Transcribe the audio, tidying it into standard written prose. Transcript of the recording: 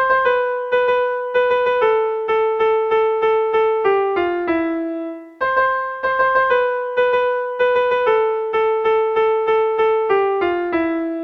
(no speech)